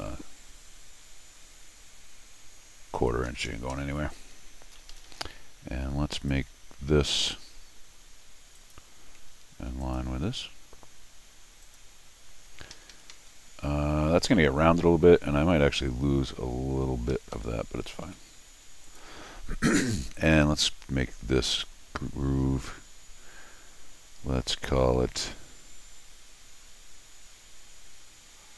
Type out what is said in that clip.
1/4 inch ain't going anywhere. And let's make this in line with this. That's going to get rounded a little bit, and I might actually lose a little bit of that, but it's fine. And let's make this groove, let's call it